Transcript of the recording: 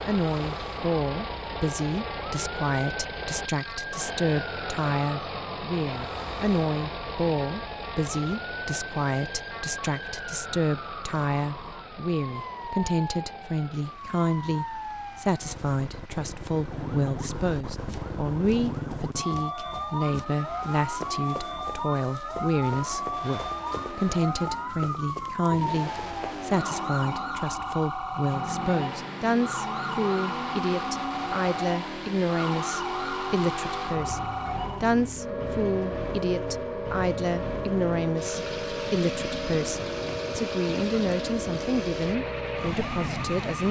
annoy, bore, busy, disquiet, distract, disturb, tire, wear. Annoy, bore, busy, disquiet, distract, disturb, tire, weary. Contented, friendly, kindly, satisfied, trustful, well-disposed. Ennui, fatigue, labor, lassitude, toil, weariness, work. Contented, friendly, kindly, satisfied, trustful, well-disposed. Dunce, fool, idiot, idler, ignoramus, illiterate person. Dunce, fool, idiot, idler, ignoramus, illiterate person. Degree in denoting something given or deposited as an